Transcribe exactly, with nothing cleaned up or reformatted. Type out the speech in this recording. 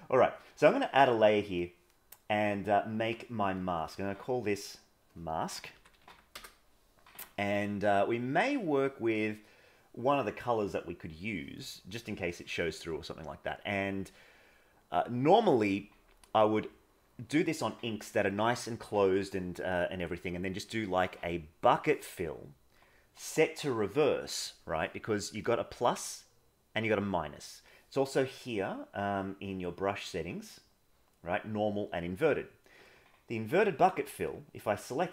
All right, so I'm going to add a layer here and uh, make my mask. I'm going to call this mask. And uh, we may work with one of the colors that we could use, just in case it shows through or something like that. And uh, normally, I would do this on inks that are nice and closed and, uh, and everything, and then just do like a bucket fill set to reverse, right? Because you've got a plus and you've got a minus. It's also here um, in your brush settings, right? Normal and inverted. The inverted bucket fill, if I select